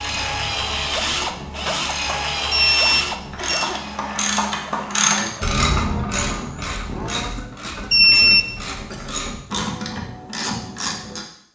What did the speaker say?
(no speech)